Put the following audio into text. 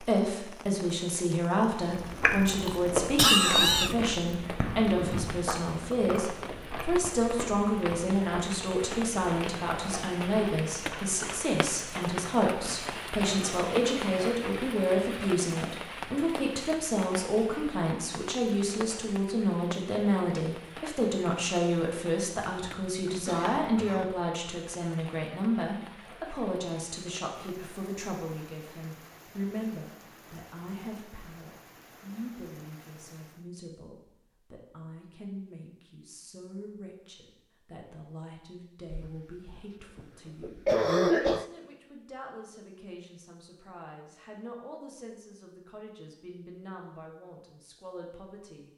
If, as we shall see hereafter, one should avoid speaking of his profession and of his personal affairs, for a still stronger reason an artist ought to be silent about his own labours, his success, and his hopes. Patients well educated will beware of abusing it, and will keep to themselves all complaints which are useless towards a knowledge of their malady. If they do not show you at first the articles you desire, and you are obliged to examine a great number, apologize to the shopkeeper for the trouble you give him. Remember that I have power. You believe yourself miserable, but I can make you so wretched that the light of day will be hateful to you. An incident which would doubtless have occasioned some surprise, had not all the senses of the cottagers been benumbed by want and squalid poverty.